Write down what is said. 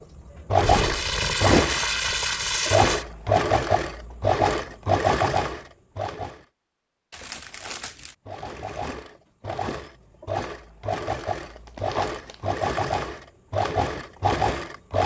(no speech)